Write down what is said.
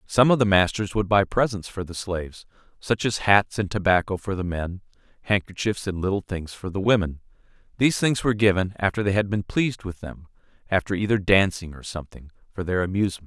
Some of the masters would buy presents for the slaves, such as hats and tobacco for the men, handkerchiefs and little things for the women. These things were given after they had been pleased with them, after either dancing or something, for their amusement.